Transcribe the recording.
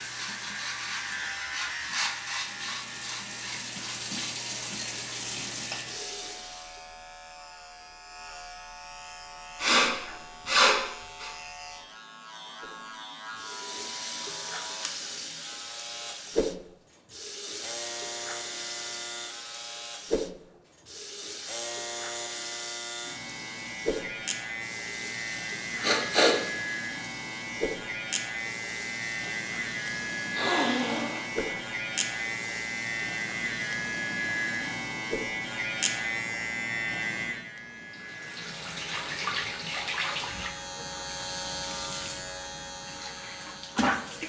(no speech)